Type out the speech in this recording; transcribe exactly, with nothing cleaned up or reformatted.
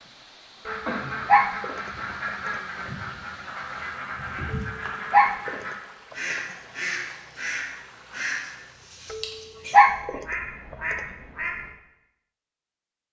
(no speech)